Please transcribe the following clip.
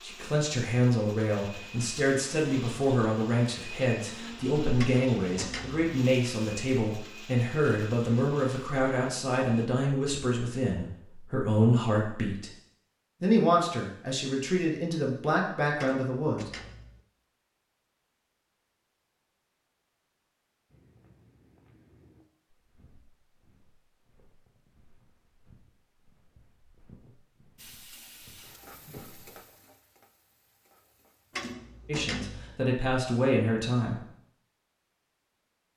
She clenched her hands on the rail and stared steadily before her on the ranks of heads, the open gangways, the great mace on the table, and heard, above the murmur of the crowd outside and the dying whispers within, her own heart beat. Then he watched her as she retreated into the black background of the woods. That had passed away in her time.